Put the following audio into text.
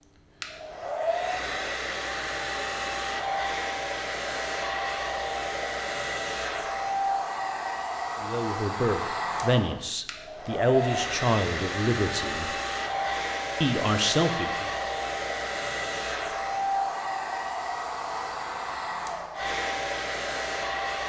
Birth, Venice, the eldest child of liberty. We are self-equal.